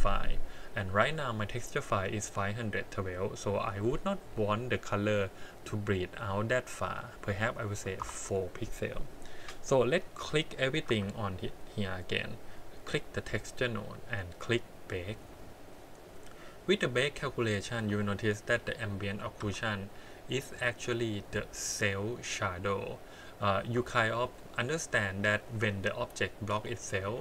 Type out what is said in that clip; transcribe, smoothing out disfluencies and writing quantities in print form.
file, and right now my texture file is 512, so I would not want the color to bleed out that far. Perhaps I would say 4 pixels. So let's click everything on it here again. Click the texture node and click bake. With the bake calculation, you notice that the ambient occlusion is actually the cell shadow. You kind of understand that when the object block itself